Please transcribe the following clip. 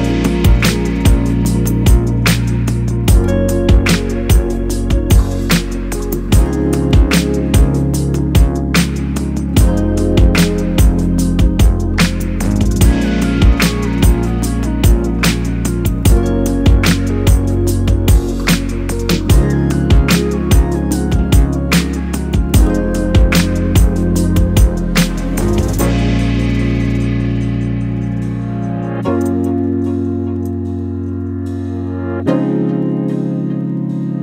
(no speech)